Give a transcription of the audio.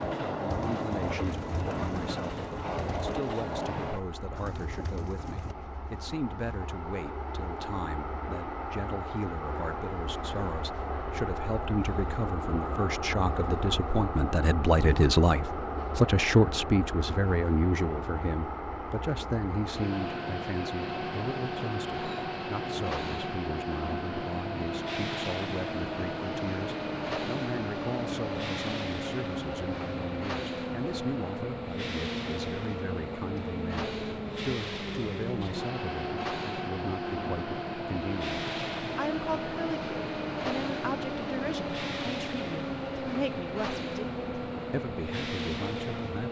While one inclination to prolong myself at the hearth still was to propose that Arthur should go with me, it seemed better to wait till time, that gentle healer of our bitterest sorrows, should have helped him to recover from the first shock of the disappointment that had blighted his life. Such a short speech was very unusual for him, but just then he seemed, I fancied, a little exhausted. "Not so," was Peter's mild reply, his cheeks all wet with grateful tears. "No man recalls so well as I his services in bygone years, and this new offer, I admit, is very, very kindly meant. Still, to avail myself of it would not be quite convenient." "I am called Curlicue, and am an object of derision. I entreat you to make me less indignant." "Never be happy without your